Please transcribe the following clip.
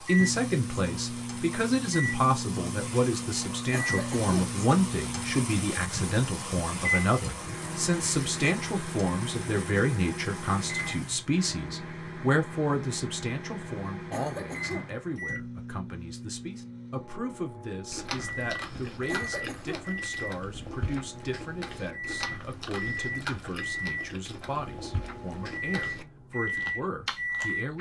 In the second place, because it is impossible that what is the substantial form of one thing should be the accidental form of another, since substantial forms of their very nature constitute species, wherefore the substantial form always and everywhere accompanies the species. A proof of this is that the rays of different stars produce different effects according to the diverse natures of bodies, form of air. For if it were, the air